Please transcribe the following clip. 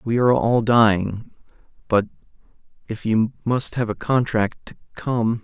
We are all dying, but if you must have a contract to come...